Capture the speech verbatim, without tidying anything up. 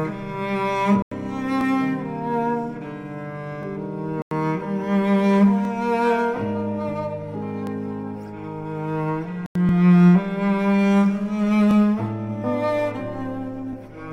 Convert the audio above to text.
(no speech)